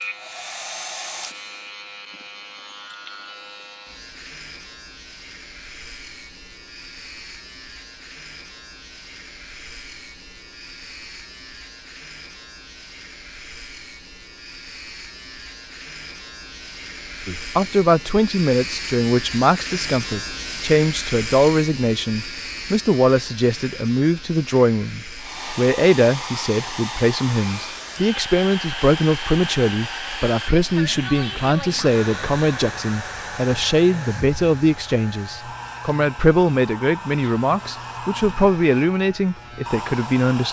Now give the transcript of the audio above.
After about 20 minutes, during which Mike's discomfort changed to a dull resignation, Mr. Wallace suggested a move to the drawing room, where Ada, he said, would play some hymns. The experiment was broken off prematurely, but I personally should be inclined to say that Comrade Jackson had a shade the better of the exchanges. Comrade Preble made a great many remarks, which were probably illuminating if they could have been understood.